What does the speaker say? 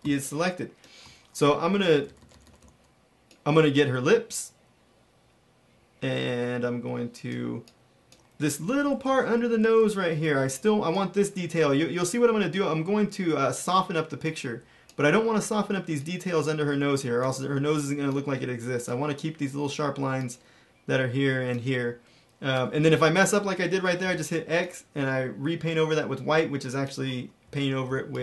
is selected. So I'm gonna get her lips, and I'm going to this little part under the nose right here. I want this detail. You'll see what I'm going to do. I'm going to soften up the picture, but I don't want to soften up these details under her nose here, or else her nose isn't going to look like it exists. I want to keep these little sharp lines that are here and here. And then if I mess up like I did right there, I just hit X and I repaint over that with white, which is actually paint over it with